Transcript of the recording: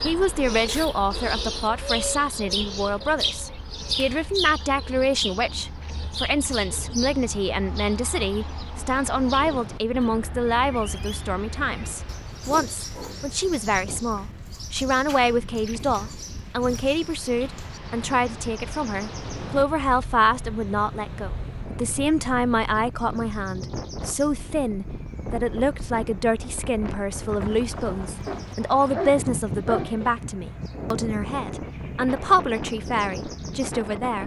He was the original author of the plot for assassinating the royal brothers. He had written that declaration which, for insolence, malignity, and mendacity, stands unrivaled even amongst the libels of those stormy times. Once, when she was very small, she ran away with Katie's doll, and when Katie pursued and tried to take it from her, Clover held fast and would not let go. At the same time, my eye caught my hand, so thin that it looked like a dirty skin purse full of loose bones, and all the business of the book came back to me, in her head, and the poplar tree fairy, just over there,